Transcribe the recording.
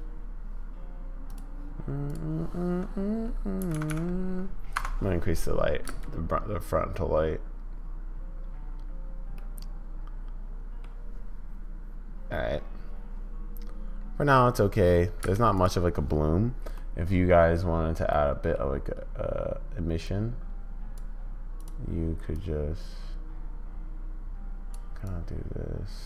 I'm gonna increase the light, the frontal light. Alright. For now, it's okay. There's not much of like a bloom. If you guys wanted to add a bit of like a emission, you could just kind of do this.